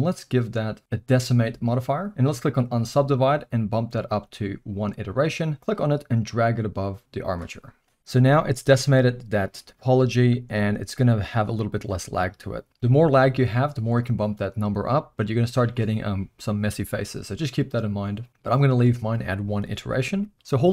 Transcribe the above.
Let's give that a decimate modifier, and let's click on unsubdivide and bump that up to 1 iteration. Click on it and drag it above the armature. So now it's decimated that topology, and it's going to have a little bit less lag to it. The more lag you have, the more you can bump that number up, but you're going to start getting some messy faces. So just keep that in mind. But I'm going to leave mine at 1 iteration. So hold